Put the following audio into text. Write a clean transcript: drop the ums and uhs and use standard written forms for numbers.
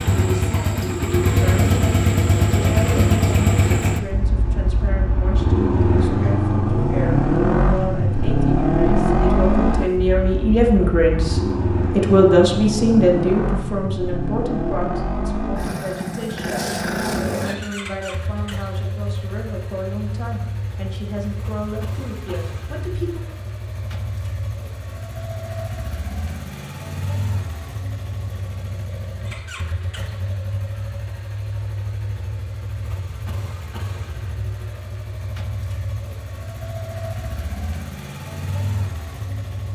Nearly 11 grams. It will thus be seen that dew performs an important part in supporting vegetation. Measuring by our farmhouse across the river for a long time, and she hasn't crawled up to it yet. What do people...